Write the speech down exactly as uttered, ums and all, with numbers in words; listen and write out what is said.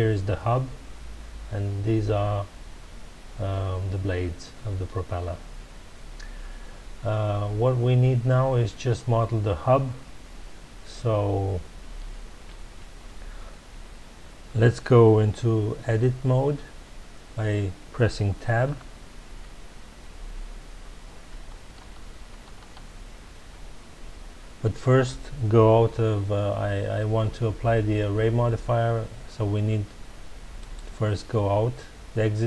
here is the hub, and these are um, the blades of the propeller. Uh, what we need now is just model the hub. So let's go into edit mode by pressing tab. But first go out of uh, I, I want to apply the array modifier, so we need to first go out, the exit